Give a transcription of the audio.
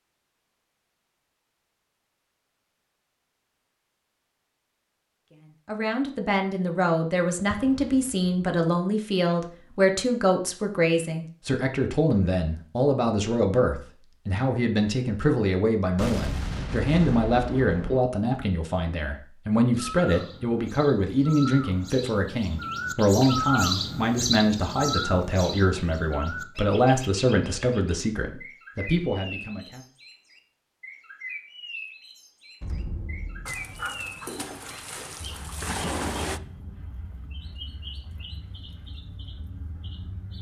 Around the bend in the road there was nothing to be seen but a lonely field where 2 goats were grazing. Sir Ector told him then all about his royal birth, and how he had been taken privily away by Merlin. Your hand in my left ear and pull out the napkin you'll find there, and when you've spread it, it will be covered with eating and drinking fit for a king. For a long time, Midas managed to hide the telltale ears from everyone, but at last the servant discovered the secret. The people had become a captive.